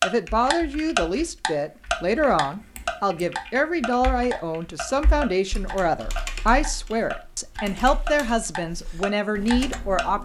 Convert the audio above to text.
If it bothers you the least bit, later on, I'll give every dollar I own to some foundation or other. I swear it. And help their husbands whenever need or opportunity.